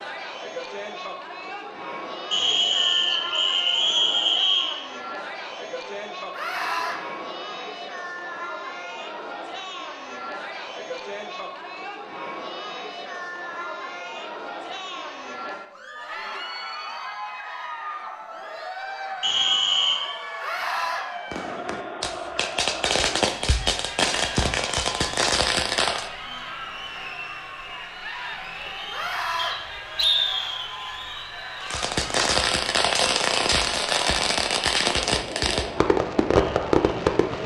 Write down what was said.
(no speech)